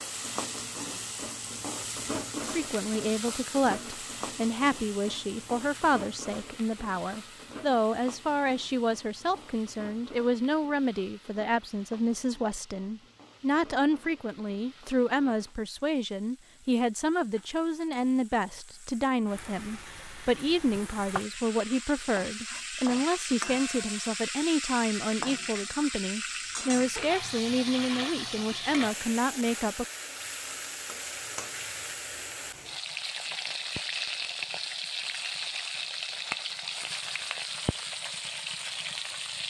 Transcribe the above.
frequently able to collect, and happy was she for her father's sake in the power, though, as far as she was herself concerned, it was no remedy for the absence of Mrs. Weston. Not unfrequently, through Emma's persuasion, he had some of the chosen and the best to dine with him, but evening parties were what he preferred, and unless he fancied himself at any time unequal to company, there was scarcely an evening in the week in which Emma could not make up a